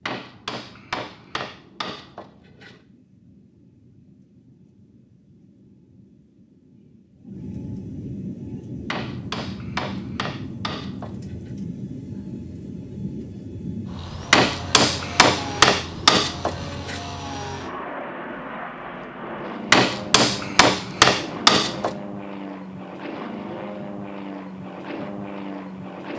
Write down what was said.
(no speech)